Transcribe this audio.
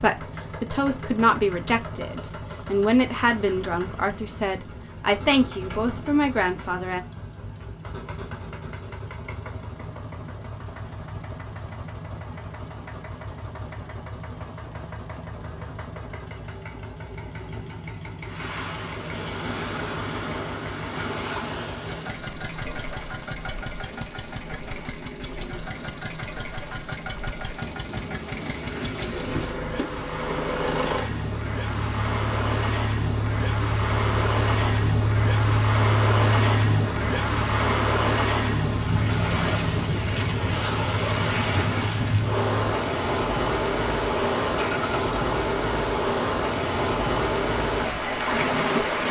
But the toast could not be rejected, and when it had been drunk, Arthur said, "I thank you both for my grandfather and